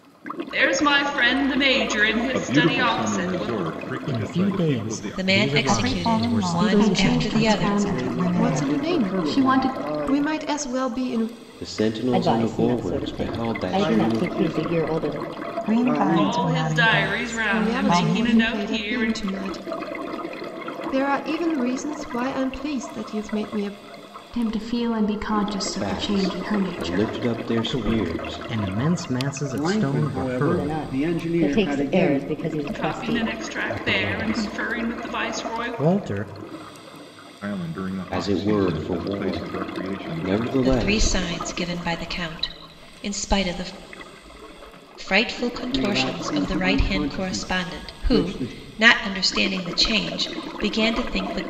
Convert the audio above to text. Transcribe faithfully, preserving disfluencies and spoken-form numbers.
There's my friend the Major in his study opposite. In a few days, the man executed one after the other. What's her name? She wanted... We might as well be in... The sentinels on the bulwarks beheld that... I do not think he's a year older than me. All his diaries round him, making a note here and... There are even reasons why I'm pleased that you've made me a... Them to feel and be conscious of the change in her nature. Lifted up their spears, and immense masses of stone were hurled. The engineer takes the errors because he's a trustee. Copying an extract there and conferring with the Viceroy. Walter, as it were, for war. Nevertheless, the three signs given by the Count, in spite of the frightful contortions of the right-hand correspondent, who, not understanding the change, began to think the